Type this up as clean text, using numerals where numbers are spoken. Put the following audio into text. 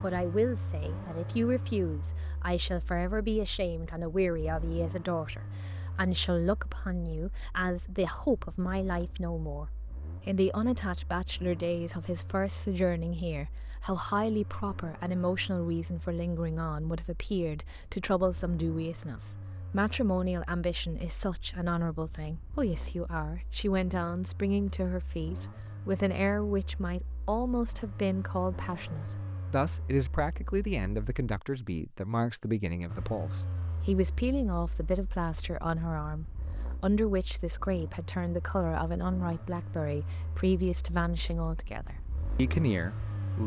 But I will say that if you refuse, I shall forever be ashamed and aweary of ye as a daughter, and shall look upon you as the hope of my life no more." In the unattached bachelor days of his first sojourning here, how highly proper an emotional reason for lingering on would have appeared to troublesome dubiousness. Matrimonial ambition is such an honourable thing. "Oh yes, you are," she went on, springing to her feet, with an air which might almost have been called passionate. Thus it is practically the end of the conductor's beat that marks the beginning of the pulse. He was peeling off the bit of plaster on her arm, under which the scrape had turned the colour of an unripe blackberry previous to vanishing altogether. Kinnear